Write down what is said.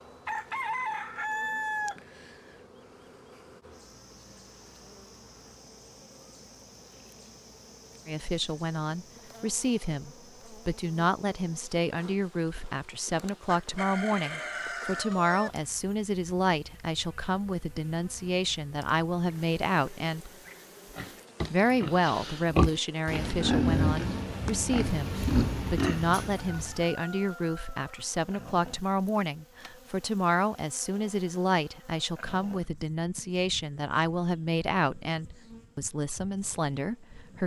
The official went on, "Receive him, but do not let him stay under your roof after 7 o'clock tomorrow morning. For tomorrow, as soon as it is light, I shall come with a denunciation that I will have made out, and—" "Very well," the revolutionary official went on. "Receive him, but do not let him stay under your roof after 7 o'clock tomorrow morning. For tomorrow, as soon as it is light, I shall come with a denunciation that I will have made out, and—" was lissom and slender. Her